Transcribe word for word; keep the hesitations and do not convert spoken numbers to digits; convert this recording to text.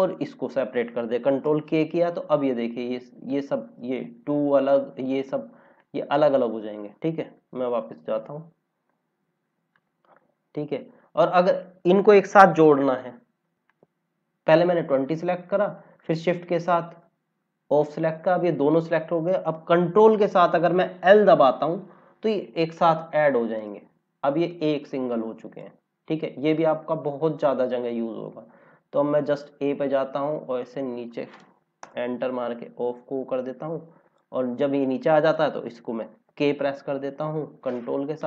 और इसको सेपरेट कर दे, कंट्रोल के किया तो अब ये देखिए ये ये सब ये टू अलग, ये सब ये अलग अलग हो जाएंगे। ठीक है, मैं वापस जाता हूँ। ठीक है, और अगर इनको एक साथ जोड़ना है, पहले मैंने ट्वेंटी सिलेक्ट करा, फिर शिफ्ट के साथ ऑफ सिलेक्ट करा, अब ये दोनों सिलेक्ट हो गए। अब कंट्रोल के साथ अगर मैं एल दबाता हूं तो ये एक साथ ऐड हो जाएंगे। अब ये एक सिंगल हो चुके हैं। ठीक है, ये भी आपका बहुत ज्यादा जगह यूज होगा। तो अब मैं जस्ट ए पे जाता हूं और ऐसे नीचे एंटर मार के ऑफ को कर देता हूं, और जब ये नीचे आ जाता है तो इसको मैं के प्रेस कर देता हूं कंट्रोल के साथ।